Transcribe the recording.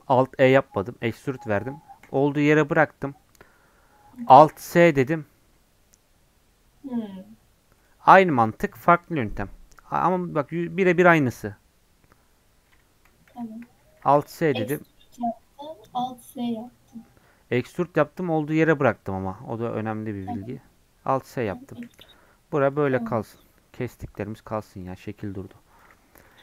Alt E yapmadım. Extrude verdim. Olduğu yere bıraktım. Alt S dedim. Aynı mantık, farklı yöntem. Ama bak birebir aynısı. Tamam. Alt S dedim. Alt S yaptım. Extrude yaptım. Olduğu yere bıraktım ama. O da önemli bir bilgi. Alt S yaptım. Bura böyle kalsın. Kestiklerimiz kalsın ya. Şekil durdu.